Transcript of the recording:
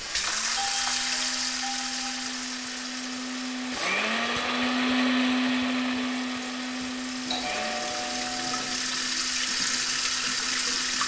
(no speech)